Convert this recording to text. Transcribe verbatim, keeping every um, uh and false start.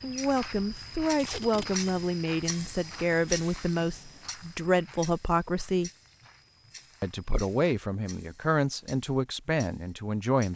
"Welcome, thrice welcome, lovely maiden," said Garabin with the most dreadful hypocrisy. To put away from him the occurrence, and to expand and to enjoy himself.